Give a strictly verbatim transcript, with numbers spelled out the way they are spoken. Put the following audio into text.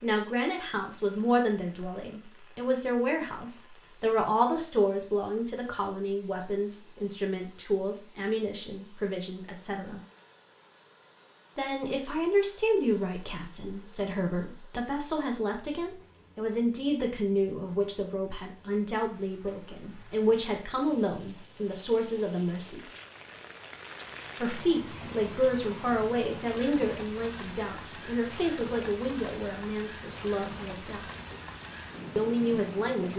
Now Granite House was more than their dwelling. It was their warehouse. There were all the stores belonging to the colony, weapons, instruments, tools, ammunition, provisions, et cetera. "Then, if I understand you right, Captain," said Herbert, "the vessel has left again?" It was indeed the canoe of which the rope had undoubtedly broken, and which had come alone from the sources of the Mercy. Her feet, like birds from far away, that linger in lights of doubt, and her face was like a window where a man's first love looked out. He only knew his language